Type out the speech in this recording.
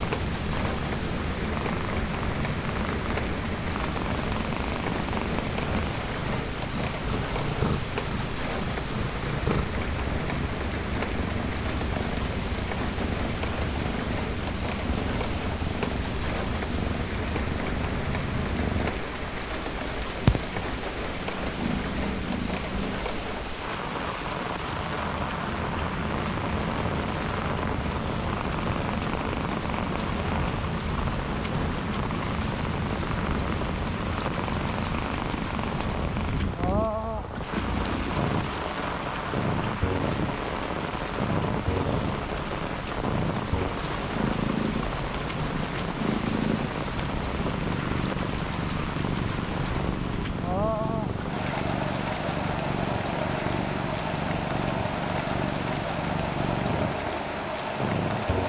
(no speech)